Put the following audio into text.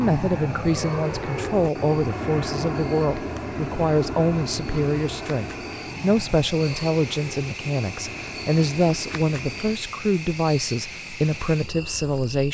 This method of increasing one's control over the forces of the world requires only superior strength, no special intelligence in mechanics, and is thus one of the first crude devices in a primitive civilization.